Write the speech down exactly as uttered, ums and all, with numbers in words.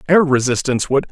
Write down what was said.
Air resistance would